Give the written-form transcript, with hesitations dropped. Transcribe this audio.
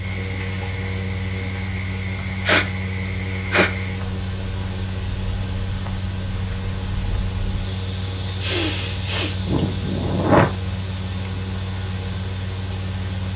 (no speech)